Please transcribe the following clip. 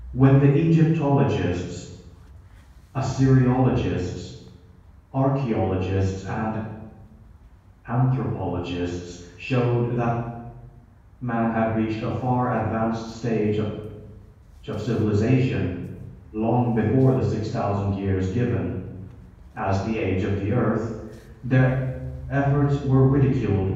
When the Egyptologists, Assyriologists, archaeologists, and anthropologists showed that man had reached a far advanced stage of civilization long before the 6,000 years given as the age of the earth, their efforts were ridiculed